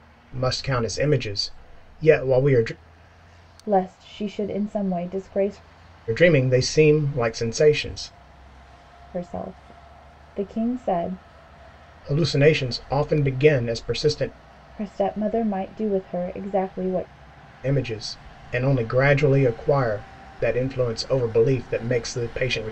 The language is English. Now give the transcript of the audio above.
must count as images. Yet while we are lest she should in some way disgrace her dreaming, they seem like sensations. Herself. The king said, hallucinations often begin as persistent. Her stepmother might do with her exactly what images, and only gradually acquire that influence over belief that makes the patient